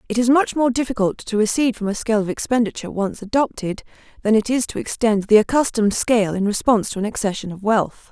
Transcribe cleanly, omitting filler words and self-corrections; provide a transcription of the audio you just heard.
It is much more difficult to recede from a scale of expenditure once adopted than it is to extend the accustomed scale in response to an accession of wealth.